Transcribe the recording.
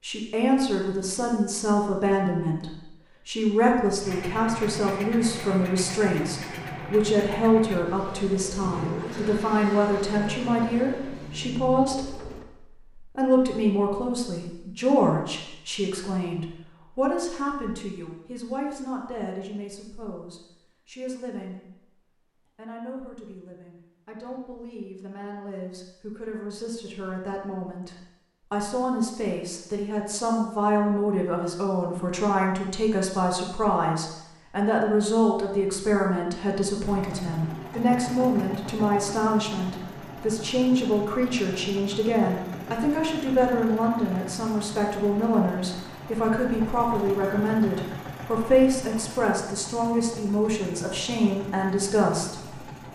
She answered with a sudden self-abandonment. She recklessly cast herself loose from the restraints which had held her up to this time. "To define weather temperature, my dear?" She paused and looked at me more closely. "George," she exclaimed, "what has happened to you? His wife's not dead, as you may suppose. She is living, and I know her to be living. I don't believe the man lives who could have resisted her at that moment." I saw in his face that he had some vile motive of his own for trying to take us by surprise, and that the result of the experiment had disappointed him. The next moment, to my astonishment, this changeable creature changed again. "I think I should do better in London at some respectable milliner's, if I could be properly recommended." Her face expressed the strongest emotions of shame and disgust.